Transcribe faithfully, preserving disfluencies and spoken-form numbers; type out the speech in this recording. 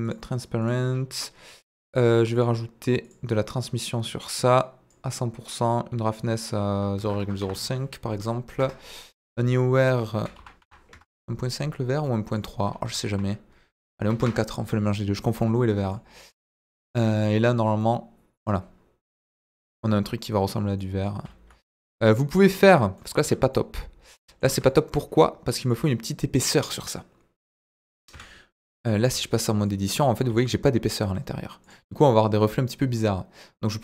transparent. Euh, je vais rajouter de la transmission sur ça à cent pour cent, une roughness à zéro virgule zéro cinq par exemple. Un I O R un point cinq le vert ou un point trois, oh, je sais jamais. Allez, un point quatre, on fait le mélange des deux, je confonds l'eau et le vert. Euh, et là normalement, voilà. On a un truc qui va ressembler à du vert. Euh, vous pouvez faire, parce que là c'est pas top. Là c'est pas top, pourquoi? Parce qu'il me faut une petite épaisseur sur ça. Euh, là si je passe en mode édition, en fait vous voyez que j'ai pas d'épaisseur à l'intérieur. Du coup on va avoir des reflets un petit peu bizarres. Donc je